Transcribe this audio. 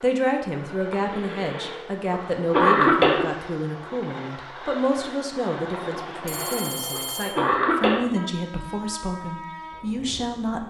They dragged him through a gap in the hedge, a gap that no baby could have got through in a cool moment. But most of us know the difference between coolness and excitement. For more than she had before spoken, "You shall not